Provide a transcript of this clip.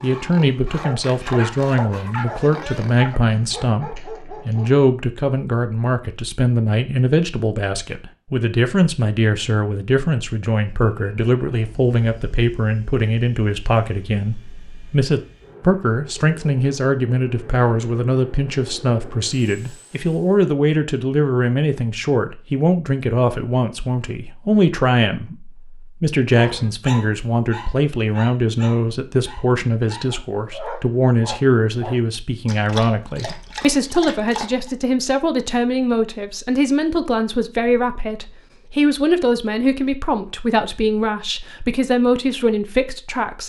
The attorney betook himself to his drawing room, the clerk to the Magpie and Stump, and Job to Covent Garden Market to spend the night in a vegetable basket. "With a difference, my dear sir, with a difference," rejoined Perker, deliberately folding up the paper and putting it into his pocket again. Mrs. Perker, strengthening his argumentative powers with another pinch of snuff, proceeded. "If you'll order the waiter to deliver him anything short, he won't drink it off at once, won't he? Only try him." Mr. Jackson's fingers wandered playfully round his nose at this portion of his discourse, to warn his hearers that he was speaking ironically. Mrs. Tulliver had suggested to him several determining motives, and his mental glance was very rapid. He was one of those men who can be prompt without being rash, because their motives run in fixed tracks